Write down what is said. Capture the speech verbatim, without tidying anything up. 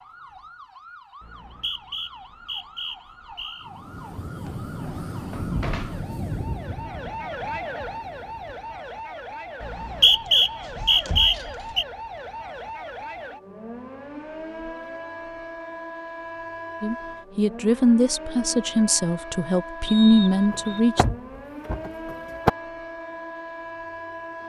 He had driven this passage himself to help puny men to reach